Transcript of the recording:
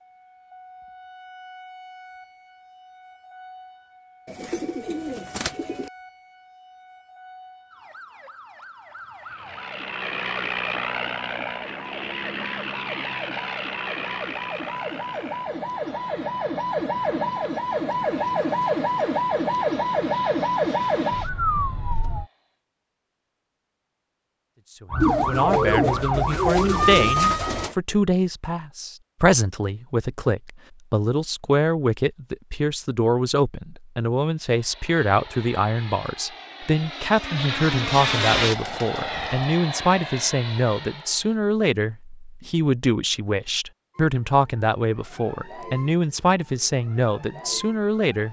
So when our bairn has been looking for him in vain for 2 days past. Presently, with a click, a little square wicket that pierced the door was opened, and a woman's face peered out through the iron bars. Then Catherine had heard him talking that way before, and knew in spite of his saying no that sooner or later he would do what she wished.